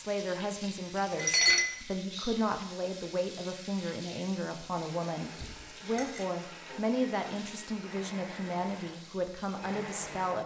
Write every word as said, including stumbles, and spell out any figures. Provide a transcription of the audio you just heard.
slay their husbands and brothers, but he could not have laid the weight of a finger in anger upon a woman. Wherefore, many of that interesting division of humanity who had come under the spell of